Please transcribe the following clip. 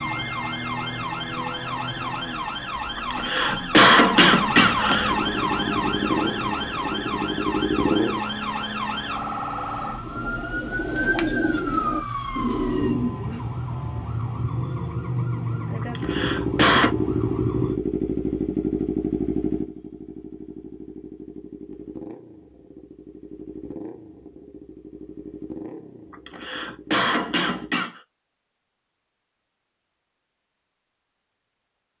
(no speech)